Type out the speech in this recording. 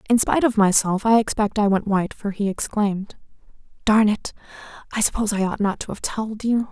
In spite of myself, I expect I went white, for he exclaimed, "Darn it, I suppose I ought not to have told you.